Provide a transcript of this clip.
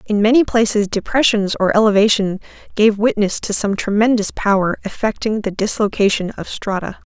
In many places, depressions or elevation gave witness to some tremendous power affecting the dislocation of strata.